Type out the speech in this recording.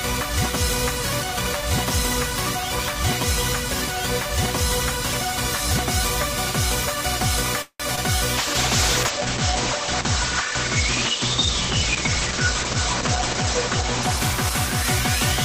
(no speech)